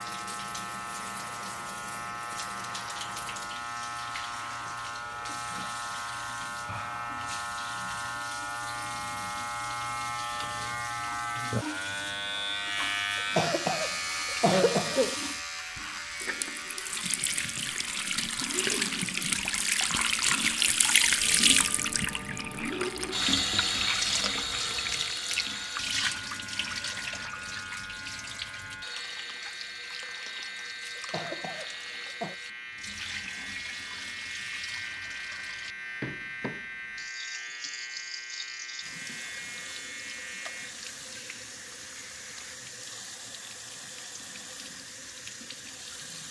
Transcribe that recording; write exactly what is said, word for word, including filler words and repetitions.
(no speech)